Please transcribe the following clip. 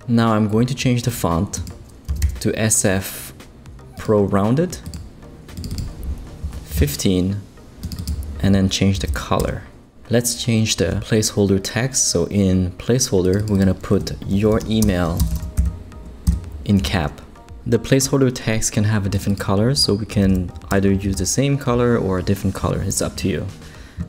Now I'm going to change the font to SF Pro Rounded 15 and then change the color. Let's change the placeholder text. So in placeholder, we're gonna put your email in cap. The placeholder text can have a different color, so we can either use the same color or a different color. It's up to you.